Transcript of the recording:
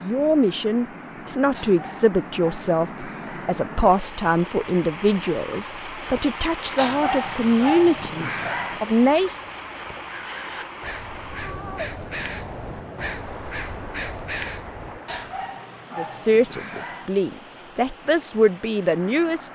Your mission is not to exhibit yourself as a pastime for individuals, but to touch the heart of communities, of nations. Asserted with glee that this would be the newest